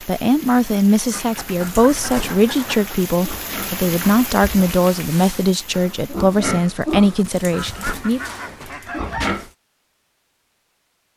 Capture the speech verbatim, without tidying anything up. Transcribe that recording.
But Aunt Martha and Missus Saxby are both such rigid church people that they would not darken the doors of the Methodist Church at Plover Sands for any consideration.